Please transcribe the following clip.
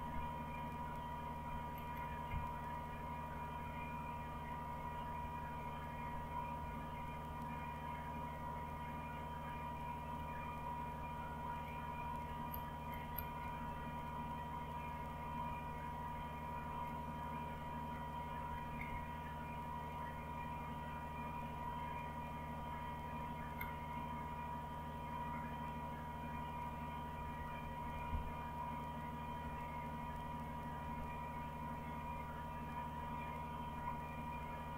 (no speech)